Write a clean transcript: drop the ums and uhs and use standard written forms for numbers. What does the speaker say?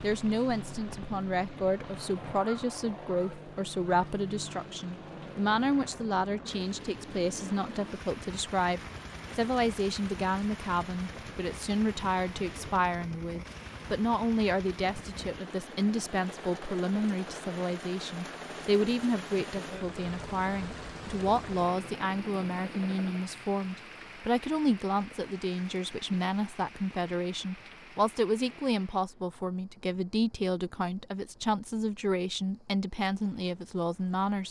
There is no instance upon record of so prodigious a growth or so rapid a destruction. The manner in which the latter change takes place is not difficult to describe. Civilization began in the cabin, but it soon retired to expire in the wood. But not only are they destitute of this indispensable preliminary to civilization, they would even have great difficulty in acquiring it. To what laws the Anglo-American Union was formed, but I could only glance at the dangers which menace that confederation, whilst it was equally impossible for me to give a detailed account of its chances of duration independently of its laws and manners.